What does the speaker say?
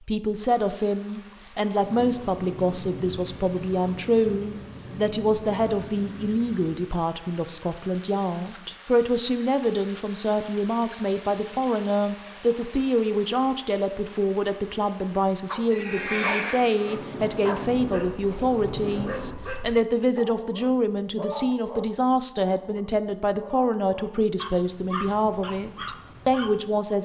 People said of him, and like most public gossip this was probably untrue, that he was the head of the illegal department of Scotland Yard, for it was soon evident from certain remarks made by the coroner that the theory which Archdale had put forward at the club in Bryce's hearing the previous day had gained favour with the authorities, and that the visit of the jurymen to the scene of the disaster had been intended by the coroner to predispose them in behalf of it. Language was, as